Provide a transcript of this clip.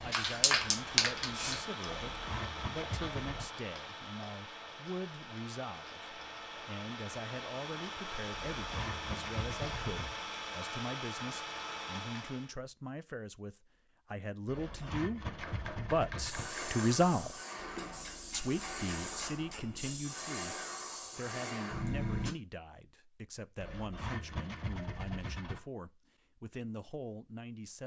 I desired him to let me consider of it, but till the next day, and I would resolve; and as I had already prepared everything as well as I could as to my business, and whom to entrust my affairs with, I had little to do but to resolve. This week the city continued free, there having never any died, except that one Frenchman whom I mentioned before, within the whole 97